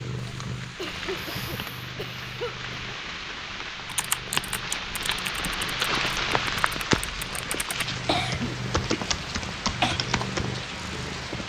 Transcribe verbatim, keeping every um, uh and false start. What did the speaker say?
(no speech)